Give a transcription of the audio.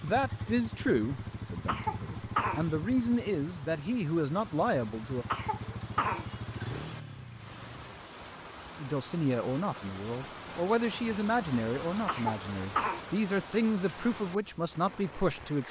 That is true, said Don Quixote, and the reason is that he who is not liable to a... Dulcinea or not in the world, or whether she is imaginary or not imaginary. These are things the proof of which must not be pushed to